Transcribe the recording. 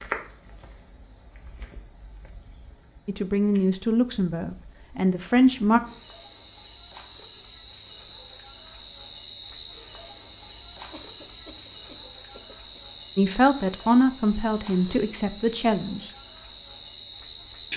To bring the news to Luxembourg, and the French He felt that honor compelled him to accept the challenge.